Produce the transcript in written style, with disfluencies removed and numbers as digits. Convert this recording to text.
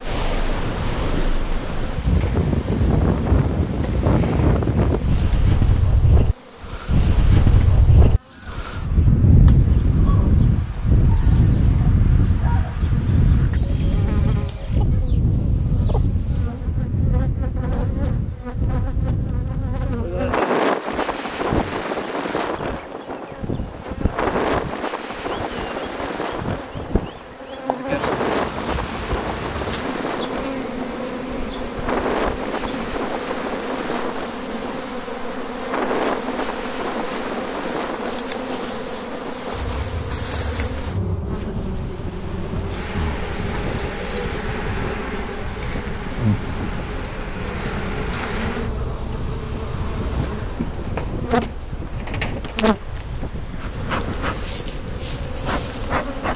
(no speech)